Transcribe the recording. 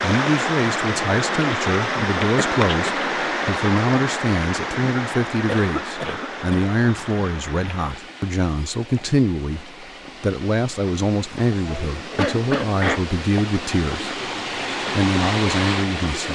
Heat is raised to its highest temperature when the door is closed, the thermometer stands at 350 degrees, and the iron floor is red hot. John so continually that at last I was almost angry with her, until her eyes were bedewed with tears, and then I was angry with myself.